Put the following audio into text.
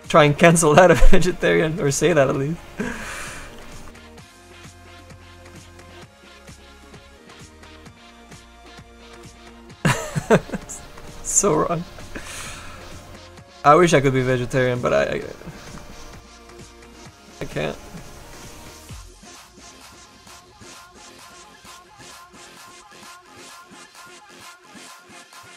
try and cancel that a vegetarian, or say that at least. So wrong. I wish I could be vegetarian, but I can't.